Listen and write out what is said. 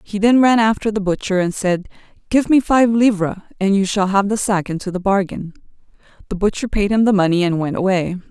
He then ran after the butcher and said, "Give me 5 livres, and you shall have the sack into the bargain." The butcher paid him the money and went away.